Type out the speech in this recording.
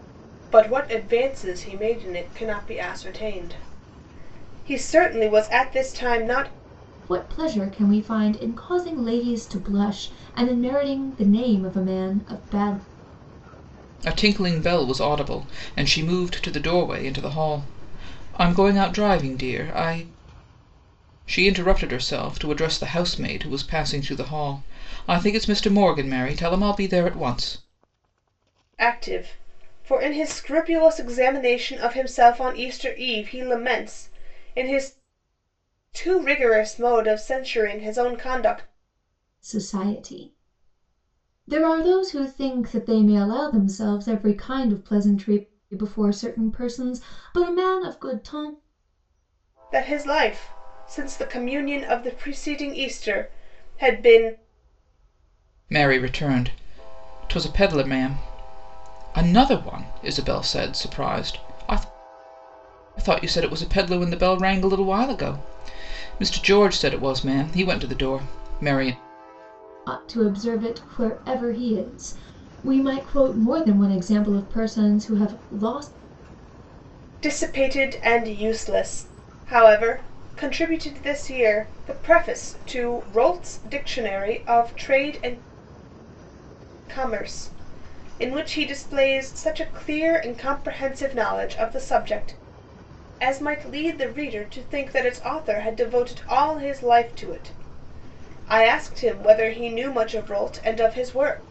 but what advances he made in it cannot be ascertained. He certainly was at this time not. What pleasure can we find in causing ladies to blush, and in meriting the name of a man of bad? A tinkling bell was audible, and she moved to the doorway into the hall. "I'm going out driving, dear. She interrupted herself to address the housemaid who was passing through the hall. "I think it's Mr. Morgan, Mary. Tell him I'll be there at once." Active, for in his scrupulous examination of himself on Easter Eve he laments, in his too rigorous mode of censuring his own conduct, society. There are those who think that they may allow themselves every kind of pleasantry before certain persons, but a man of good ton, that his life, since the communion of the preceding Easter, had been. Mary returned. "'Twas a peddler, ma'am." "Another one?" Isabel said, surprised. I thought you said it was a peddler when the bell rang a little while ago." "Mr. George said it was, ma'am. He went to the door." Mary ought to observe it wherever he is. We might quote more than one example of persons who have lost. Dissipated and useless, however, contributed this year the preface to Rolt's Dictionary of Trade and Commerce, in which he displays such a clear and comprehensive knowledge of the subject as might lead the reader to think that its author had devoted all his life to it. I asked him whether he knew much of Rolt and of his work.